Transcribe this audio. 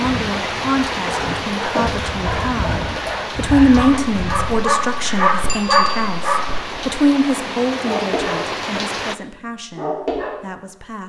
ongoing contest between poverty and pride, between the maintenance or destruction of his ancient house, between his old engagement and his present passion, that was past.